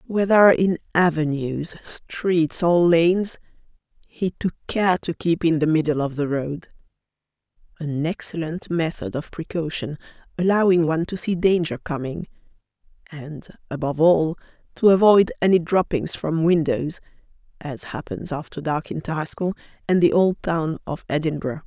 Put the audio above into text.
Whether in avenues, streets or lanes, he took care to keep in the middle of the road. An excellent method of precaution, allowing one to see danger coming, and, above all, to avoid any droppings from windows, as happens after dark in Tarascon and the old town of Edinburgh.